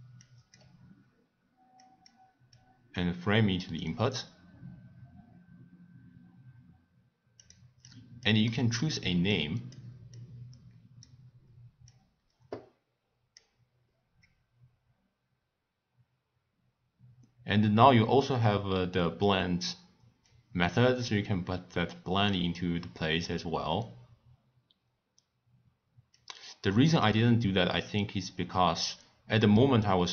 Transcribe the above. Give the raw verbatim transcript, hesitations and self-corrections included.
and frame it to the input. And you can choose a name. And now you also have uh, the blend method, so you can put that blend into the place as well. The reason I didn't do that, I think, is because at the moment I was